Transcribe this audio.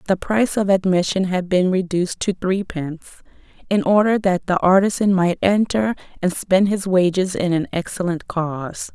the price of admission had been reduced to 3 pence, in order that the artisan might enter and spend his wages in an excellent cause.